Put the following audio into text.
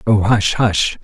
Oh hush hush.